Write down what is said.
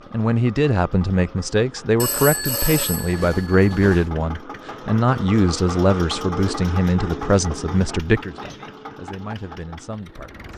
And when he did happen to make mistakes, they were corrected patiently by the gray-bearded one, and not used as levers for boosting him into the presence of Mr. Bickersdyke, as they might have been in some departments.